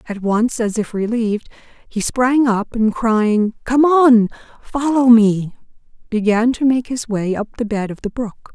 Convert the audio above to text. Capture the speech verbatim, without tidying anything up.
At once, as if relieved, he sprang up and, crying, "Come on, follow me," began to make his way up the bed of the brook.